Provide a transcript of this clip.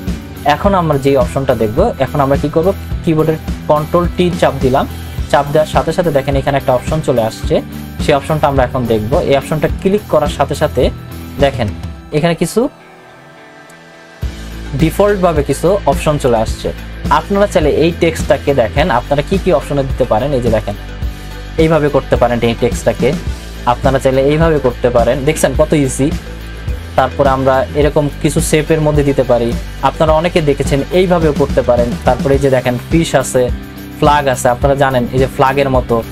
এখন আমরা যে অপশনটা দেখব, এখন আমরা কি করব, কিবোর্ডের কন্ট্রোল টি চাপ দিলাম, চাপ দেওয়ার সাথে সাথে দেখেন এখানে একটা অপশন চলে আসছে, সেই অপশনটা আমরা এখন দেখব। এই অপশনটা ক্লিক করার সাথে সাথে দেখেন এখানে কিছু ডিফল্ট ভাবে কিছু অপশন চলে আসছে। আপনারা চাইলে এই টেক্সটটাকে দেখেন আপনারা কি কি অপশনে দিতে পারেন, এই যে দেখেন এইভাবে করতে পারেন, এই টেক্সটটাকে আপনারা চাইলে এইভাবে করতে পারেন, দেখছেন কত ইজি। তারপরে আমরা এরকম কিছু শেপের মধ্যে দিতে পারি, আপনারা অনেকে দেখেছেন এইভাবেও করতে পারেন। তারপরে এই যে দেখেন ফিশ আছে, ফ্ল্যাগ আছে, আপনারা জানেন এই যে ফ্ল্যাগের মতো